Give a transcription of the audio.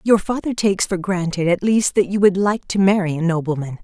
Your father takes for granted at least that you would like to marry a nobleman.